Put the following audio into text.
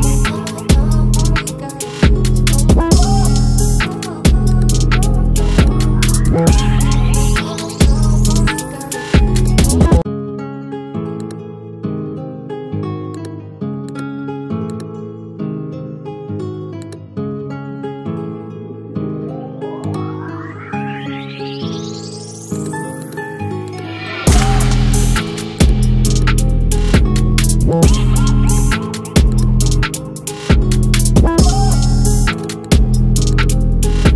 (no speech)